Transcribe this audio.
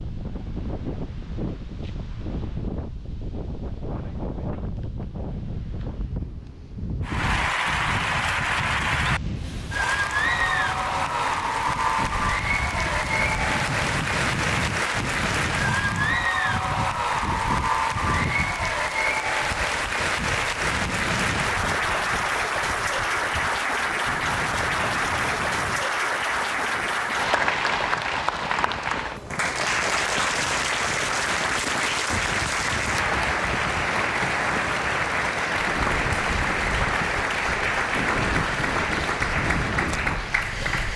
(no speech)